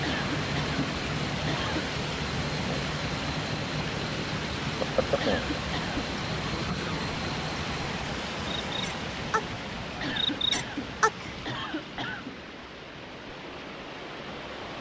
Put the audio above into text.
(no speech)